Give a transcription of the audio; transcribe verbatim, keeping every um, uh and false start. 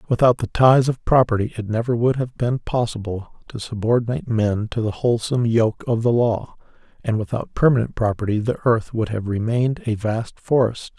Without the ties of property, it never would have been possible to subordinate men to the wholesome yoke of the law, and without permanent property the earth would have remained a vast forest,